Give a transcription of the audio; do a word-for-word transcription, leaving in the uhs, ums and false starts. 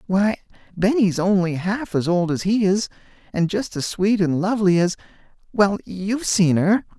Why, Benny's only half as old as he is, and just as sweet and lovely as, well, you've seen her.